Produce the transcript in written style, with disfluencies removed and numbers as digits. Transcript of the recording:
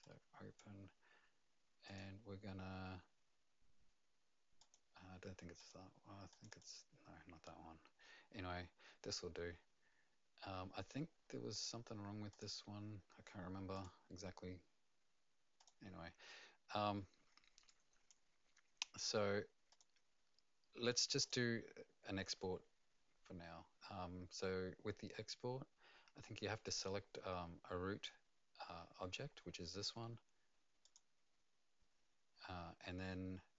So open, and we're gonna, I don't think it's that one. I think it's, no, not that one. Anyway, this will do. I think there was something wrong with this one. I can't remember exactly. Anyway, so let's just do an export for now. So with the export, I think you have to select a root object, which is this one, and then